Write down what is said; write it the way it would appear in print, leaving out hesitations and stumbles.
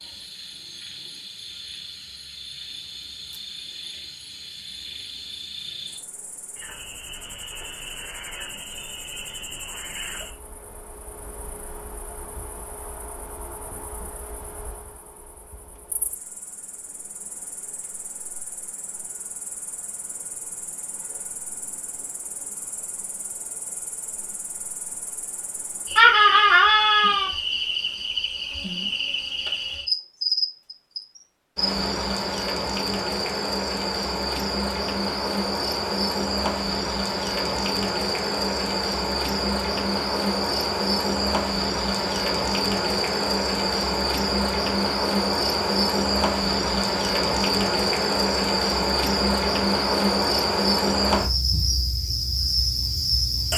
(no speech)